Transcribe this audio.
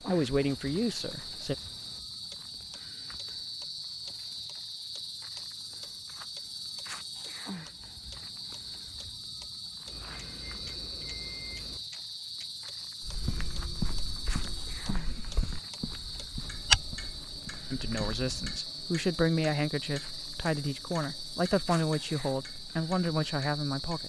I was waiting for you, sir. To no resistance. Who should bring me a handkerchief tied at each corner, like that one in which you hold, and one in which I have in my pocket?